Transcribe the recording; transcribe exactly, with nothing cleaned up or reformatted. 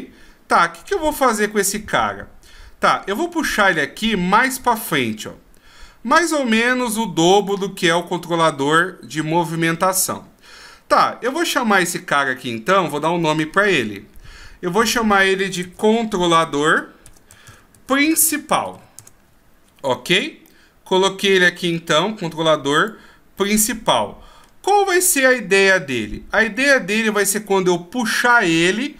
Tá, o que, que eu vou fazer com esse cara? Tá, eu vou puxar ele aqui mais para frente, ó. Mais ou menos o dobro do que é o controlador de movimentação. Tá, eu vou chamar esse cara aqui então, vou dar um nome para ele. Eu vou chamar ele de controlador principal. Ok? Coloquei ele aqui então, controlador principal. Qual vai ser a ideia dele? A ideia dele vai ser quando eu puxar ele,